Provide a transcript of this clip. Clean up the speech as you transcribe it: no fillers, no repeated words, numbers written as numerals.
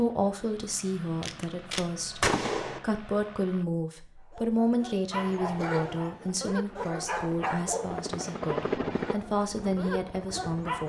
So awful to see her that at first Cuthbert couldn't move, but a moment later he was in the water and swimming across the pool as fast as he could, and faster than he had ever swum before.